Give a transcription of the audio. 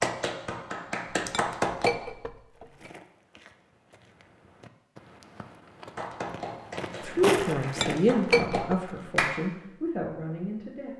Three times the income of her fortune without running into debt.